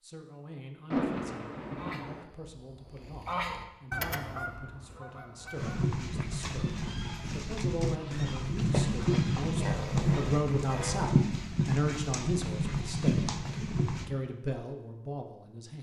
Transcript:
Sir Owain unfastened and helped Percival to put it on, and taught him how to put his foot on the stirrup and use the stirrup. But Percival had never used stirrup nor stirrup, but rode without saddle, and urged on his horse with a stake. He carried a bell or bauble in his hand.